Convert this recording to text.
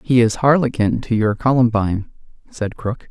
"He is Harlequin to your Columbine," said Crook.